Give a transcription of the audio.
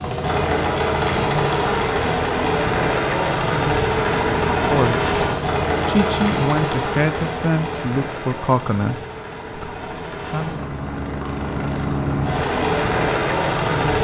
Fourth, Chi-Chi went ahead of them to look for Coconut.